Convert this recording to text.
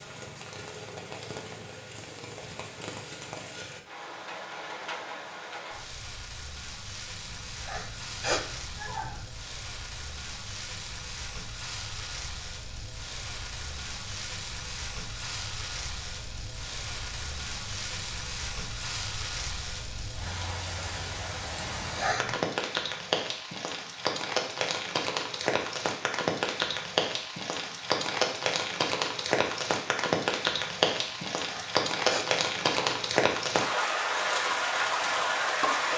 (no speech)